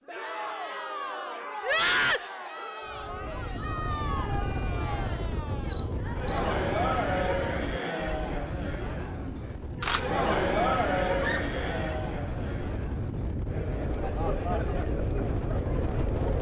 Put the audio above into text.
Yes!